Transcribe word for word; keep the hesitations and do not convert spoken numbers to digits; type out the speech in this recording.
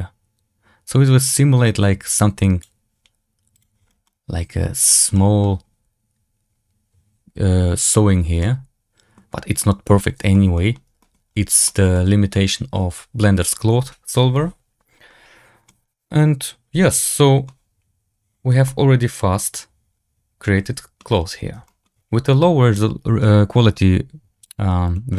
So it will simulate like something like a small uh, sewing here, but it's not perfect anyway. It's the limitation of Blender's cloth solver. And yes, so we have already fast created cloth here with a lower uh, quality um,